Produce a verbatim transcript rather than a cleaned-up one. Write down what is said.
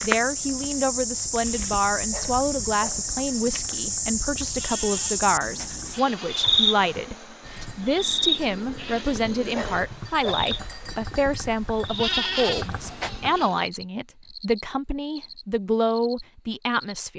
There, he leaned over the splendid bar and swallowed a glass of plain whiskey and purchased a couple of cigars, one of which he lighted. This, to him, represented in part high life, a fair sample of what the whole must be. Analysing it, the company, the glow, the atmosphere